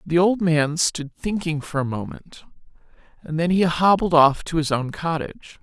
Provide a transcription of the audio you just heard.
The old man stood thinking for a moment, and then he hobbled off to his own cottage.